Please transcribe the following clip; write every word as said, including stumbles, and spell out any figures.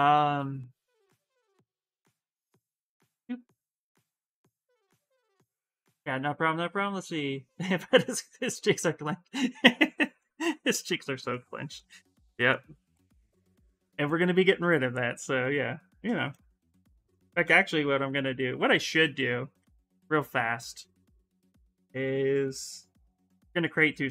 Um. Yeah, no problem, no problem. Let's see. But his, his cheeks are clenched. His cheeks are so clenched. Yep. And we're going to be getting rid of that. So, yeah, you know. Like, actually, what I'm going to do, what I should do real fast is I'm going to create two